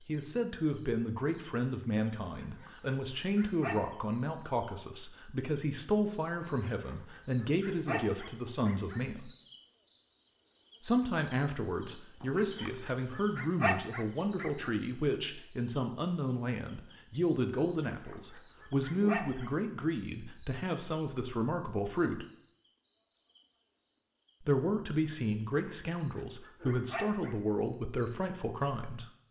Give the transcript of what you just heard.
He is said to have been the great friend of mankind, and was chained to a rock on Mount Caucasus because he stole fire from heaven and gave it as a gift to the sons of man. Sometime afterwards, Eurystheus, having heard rumors of a wonderful tree which, in some unknown land, yielded golden apples, was moved with great greed to have some of this remarkable fruit. There were to be seen great scoundrels who had startled the world with their frightful crimes.